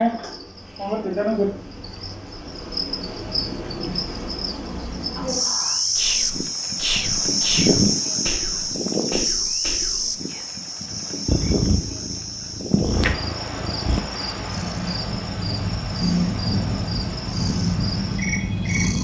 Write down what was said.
Ngerti kan gue.